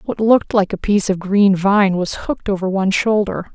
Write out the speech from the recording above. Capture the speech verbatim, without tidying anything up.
What looked like a piece of green vine was hooked over one shoulder.